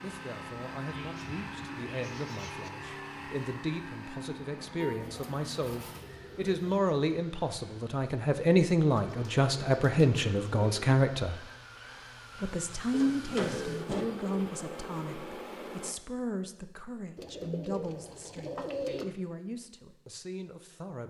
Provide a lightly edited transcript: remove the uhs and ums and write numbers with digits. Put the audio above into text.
If, therefore, I have not reached the end of my flourish, in the deep and positive experience of my soul, it is morally impossible that I can have anything like a just apprehension of God's character. But this tiny taste of butter gum is a tonic. It spurs the courage and doubles the strength, if you are used to it. A scene of thorough